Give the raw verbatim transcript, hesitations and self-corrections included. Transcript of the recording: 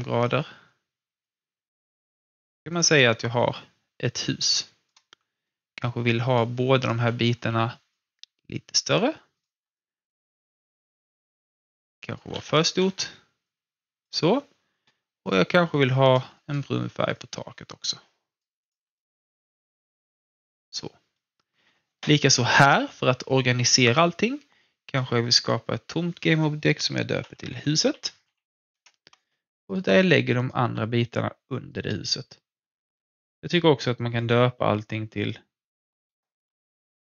grader. Kan man säga att jag har ett hus. Kanske vill ha båda de här bitarna lite större. Kanske var för stort. Så. Och jag kanske vill ha en brun färg på taket också. Så. Likaså här, för att organisera allting, kanske jag vill skapa ett tomt GameObject som jag döper till huset. Och där jag lägger de andra bitarna under det huset. Jag tycker också att man kan döpa allting till